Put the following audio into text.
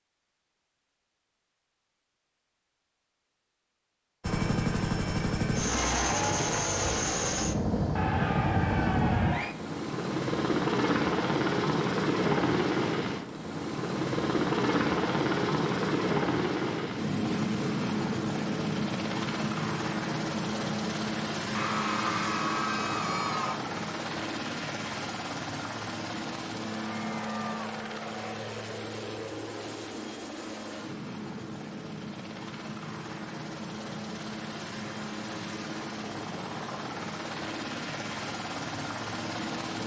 (no speech)